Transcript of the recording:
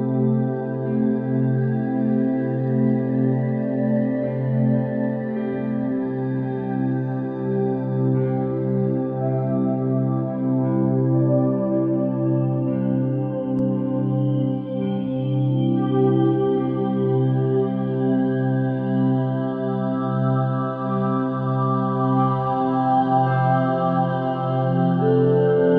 (no speech)